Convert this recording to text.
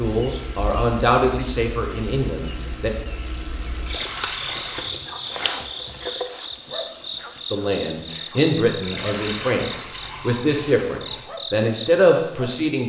Schools are undoubtedly safer in England than the land in Britain as in France, with this difference, that instead of proceeding